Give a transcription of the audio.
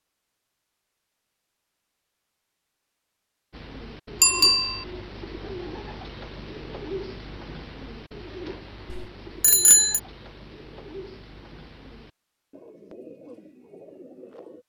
(no speech)